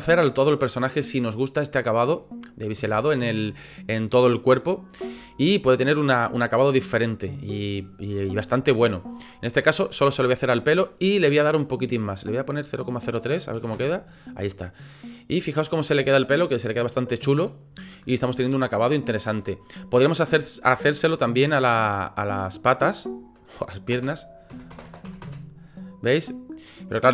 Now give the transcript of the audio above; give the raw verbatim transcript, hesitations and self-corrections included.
hacer al todo el personaje si nos gusta este acabado de biselado en, el, en todo el cuerpo, y puede tener una, un acabado diferente y, y, y bastante bueno. En este caso solo se lo voy a hacer al pelo y le voy a dar un poquitín más. Le voy a poner cero coma cero tres, a ver cómo queda. Ahí está. Y fijaos cómo se le queda el pelo, que se le queda bastante chulo y estamos teniendo un acabado interesante. Podríamos hacer, hacérselo también a, la, a las patas o a las piernas. ¿Veis? Pero claro,